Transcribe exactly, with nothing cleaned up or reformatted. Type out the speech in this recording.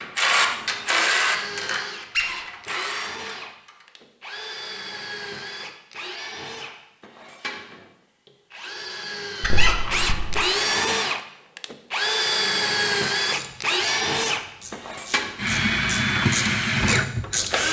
(no speech)